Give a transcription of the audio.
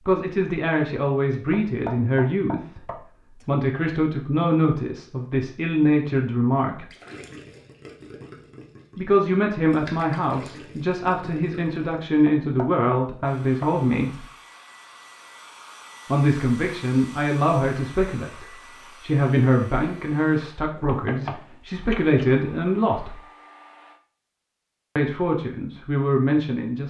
because it is the air she always breathed in her youth. Monte Cristo took no notice of this ill-natured remark. Because you met him at my house, just after his introduction into the world, as they told me. On this conviction, I allow her to speculate. She has been her bank and her stockbrokers. She speculated and lost. Great fortunes we were mentioning just